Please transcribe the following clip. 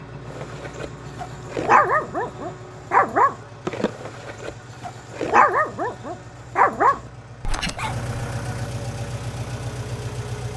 (no speech)